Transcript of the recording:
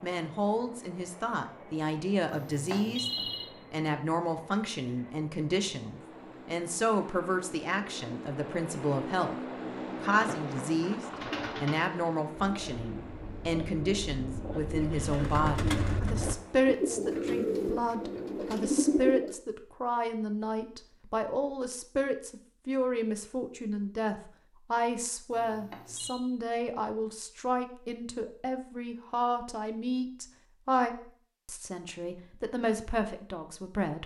Man holds in his thought the idea of disease and abnormal functioning and condition, and so perverts the action of the principle of health, causing disease and abnormal functioning and conditions within his own body. The spirits that drink blood are the spirits that cry in the night. By all the spirits of fury, misfortune, and death, I swear someday I will strike into every heart I meet. Century that the most perfect dogs were bred.